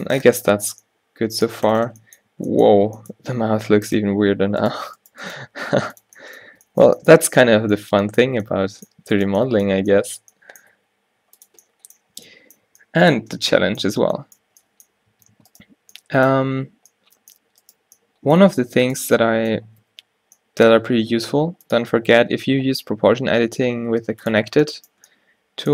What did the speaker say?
I guess that's good so far. Whoa, the mouth looks even weirder now. Well, that's kind of the fun thing about 3D modeling, I guess. And the challenge as well. One of the things that are pretty useful, don't forget, if you use proportion editing with a connected